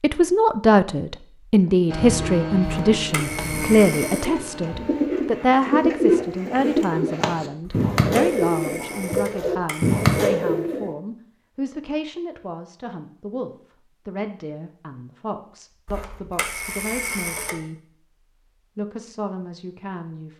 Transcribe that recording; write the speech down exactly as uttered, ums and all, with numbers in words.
It was not doubted, indeed history and tradition clearly attested, that there had existed in early times in Ireland a very large and rugged hound of greyhound form, whose vocation it was to hunt the wolf, the red deer, and the fox. Dot the box with a very small C. Look as solemn as you can, you